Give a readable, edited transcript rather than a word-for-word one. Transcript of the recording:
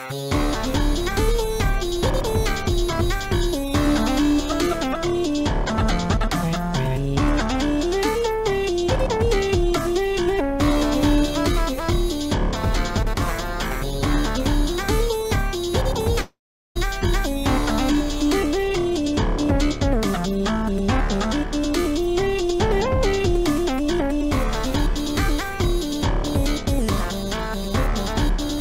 (no speech)